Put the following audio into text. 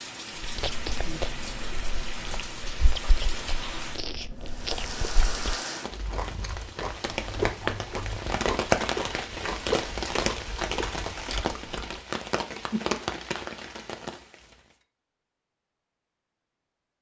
(no speech)